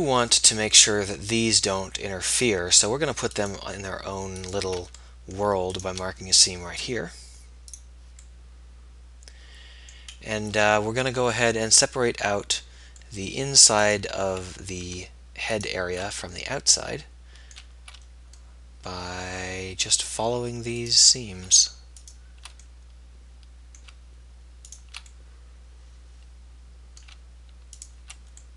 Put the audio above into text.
We want to make sure that these don't interfere, so we're going to put them in their own little world by marking a seam right here. And we're going to go ahead and separate out the inside of the head area from the outside by just following these seams.